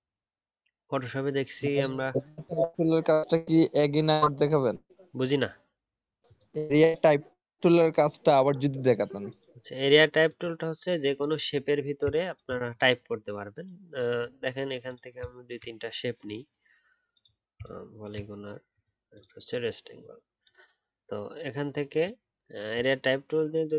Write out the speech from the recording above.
ফটোশপে দেখছি আমরা। টুলের কাজটা কি এগিন আর দেখাবেন? বুঝি না। এরিয়া টাইপ টুলের কাজটা আবার যদি দেখাতেন। আচ্ছা, এরিয়া টাইপ টুলটা হচ্ছে যে কোনো শেপের ভিতরে আপনারা টাইপ করতে পারবেন। দেখেন এখান থেকে আমি 2-3টা শেপ নিই। পলিগনার, হচ্ছে রেক্টেঙ্গল। তো এখান থেকে এরিয়া টাইপ টুল দিয়ে